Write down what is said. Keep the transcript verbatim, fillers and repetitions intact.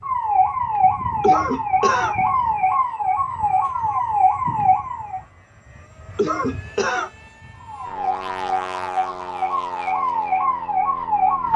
(no speech)